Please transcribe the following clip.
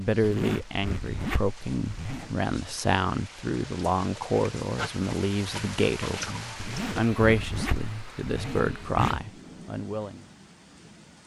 bitterly angry croaking ran the sound through the long corridors when the leaves of the gate opened. Ungraciously did this bird cry, unwillingly.